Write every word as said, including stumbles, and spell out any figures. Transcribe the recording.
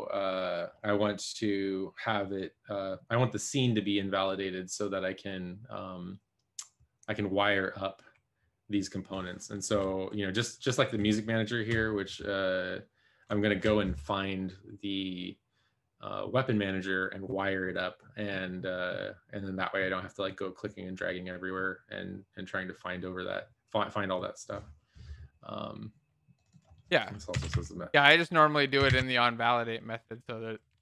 uh, I want to have it, uh, I want the scene to be invalidated so that I can, um, I can wire up these components. And so, you know, just, just like the music manager here, which uh, I'm going to go and find the uh, weapon manager and wire it up. And, uh, and then that way I don't have to like go clicking and dragging everywhere and, and trying to find over that, find all that stuff. Um, yeah. Yeah. I just normally do it in the on validate method so that